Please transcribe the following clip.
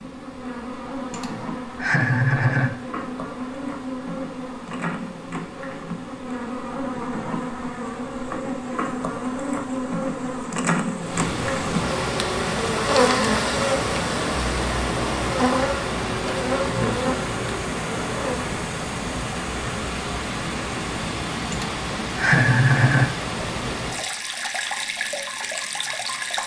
(no speech)